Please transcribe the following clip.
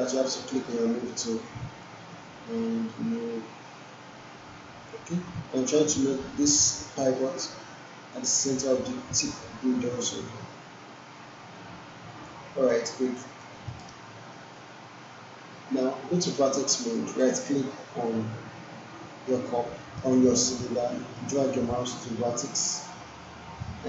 that you have to click on your move tool and move. Okay, I'm trying to make this pivot at the center of the tip grid also. Alright, good. Now go to vertex mode, right click on your cup, on your cylinder, drag your mouse to vertex